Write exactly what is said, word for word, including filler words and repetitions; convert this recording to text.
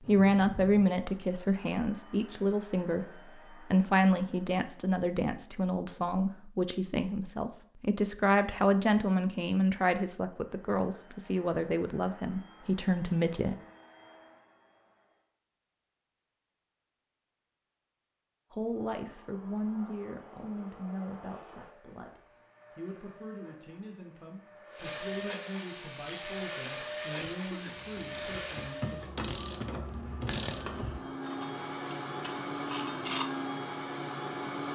He ran up every minute to kiss her hands, each little finger, and finally he danced another dance to an old song, which he sang himself. It described how a gentleman came and tried his luck with the girls to see whether they would love him. He turned to Mitya. Whole life for one year only to know about that blood. He would prefer to retain his income, persuade his neighbors to buy poison, and ruin free personally to support them.